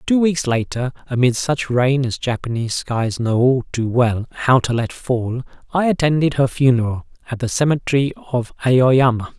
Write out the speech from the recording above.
2 weeks later, amid such rain as Japanese skies know all too well how to let fall, I attended her funeral at the cemetery of Aoyama.